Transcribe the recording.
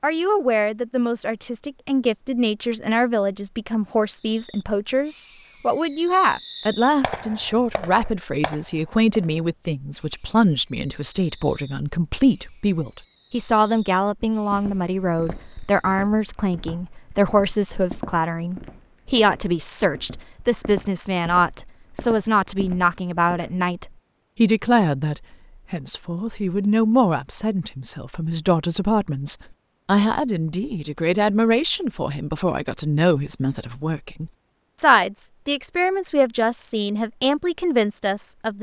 Are you aware that the most artistic and gifted natures in our villages become horse thieves and poachers? What would you have? At last, in short, rapid phrases, he acquainted me with things which plunged me into a state bordering on complete bewilderment. He saw them galloping along the muddy road, their armors clanking, their horses' hoofs clattering. He ought to be searched, this businessman ought, so as not to be knocking about at night. He declared that henceforth he would no more absent himself from his daughter's apartments. I had, indeed, a great admiration for him before I got to know his method of working. Besides, the experiments we have just seen have amply convinced us of the